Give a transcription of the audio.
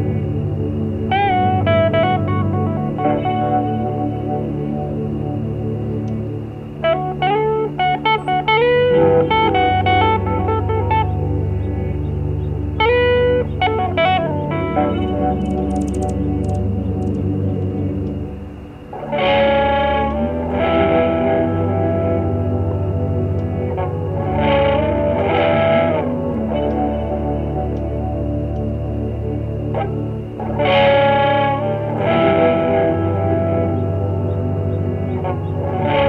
(no speech)